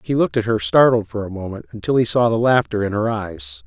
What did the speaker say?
He looked at her, startled for a moment, until he saw the laughter in her eyes.